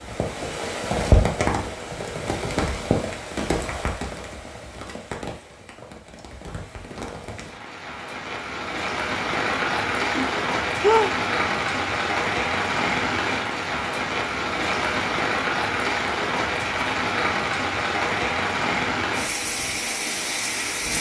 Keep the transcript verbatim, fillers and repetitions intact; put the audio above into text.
(no speech)